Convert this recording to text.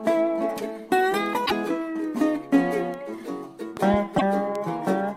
(no speech)